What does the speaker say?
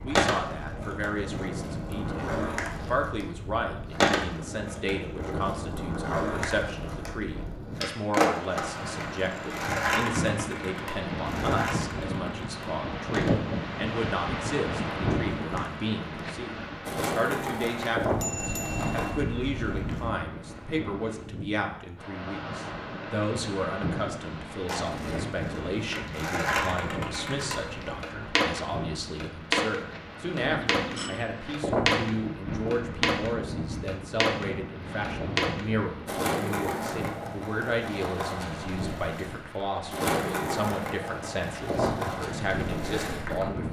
We saw that for various reasons of detail. Berkeley was right in meaning the sense data which constitutes our perception of the tree as more or less subjective, in the sense that they depend upon us as much as upon the tree, and would not exist if the tree were not being perceived. I started 2 days afterwards, at good leisurely time, as the paper wasn't to be out in 3 weeks. Those who are unaccustomed to philosophical speculation may be inclined to dismiss such a doctrine as obviously absurd. Soon after, I had a piece or two in George P. Morris's then celebrated and fashionable Mirror of New York City. The word idealism is used by different philosophers in somewhat different senses, as having existed long before